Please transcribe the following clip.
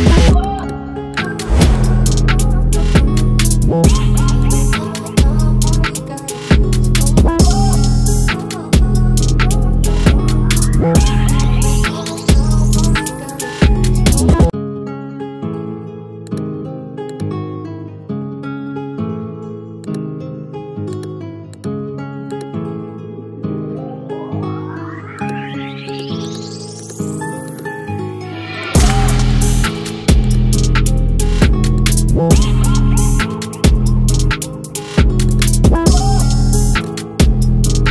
(no speech)